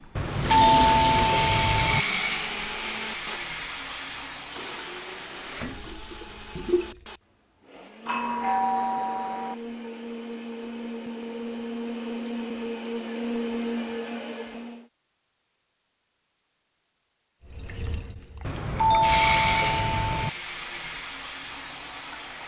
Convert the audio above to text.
(no speech)